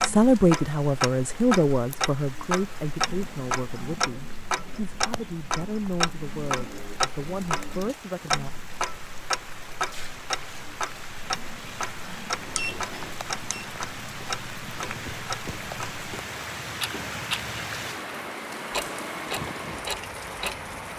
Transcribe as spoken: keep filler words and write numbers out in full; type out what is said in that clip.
Celebrated, however, as Hilda was for her great educational work at Whitby, she's probably better known to the world as the one who first recognized